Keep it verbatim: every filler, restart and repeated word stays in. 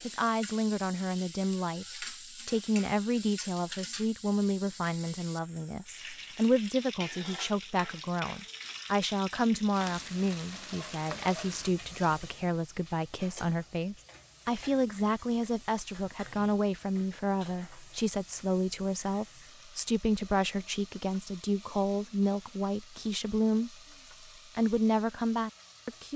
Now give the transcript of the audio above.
His eyes lingered on her in the dim light, taking in every detail of her sweet womanly refinement and loveliness, and with difficulty he choked back a groan. "I shall come tomorrow afternoon," he said, as he stooped to drop a careless good-bye kiss on her face. "I feel exactly as if Esterbrook had gone away from me forever," she said slowly to herself, stooping to brush her cheek against a dew-cold, milk-white acacia bloom, "and would never come back.